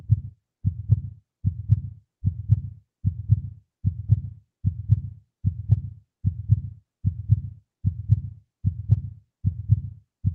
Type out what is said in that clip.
(no speech)